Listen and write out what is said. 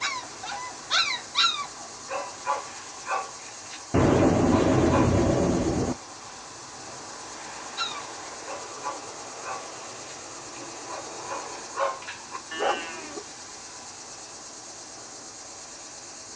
(no speech)